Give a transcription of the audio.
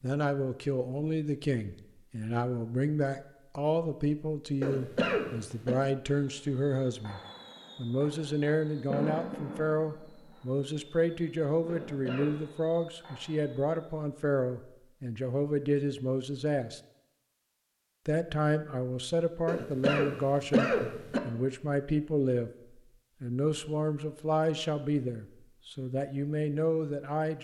Then I will kill only the king, and I will bring back all the people to you as the bride turns to her husband. When Moses and Aaron had gone out from Pharaoh, Moses prayed to Jehovah to remove the frogs which he had brought upon Pharaoh, and Jehovah did as Moses asked. At that time I will set apart the land of Goshen in which my people live, and no swarms of flies shall be there, so that you may know that I,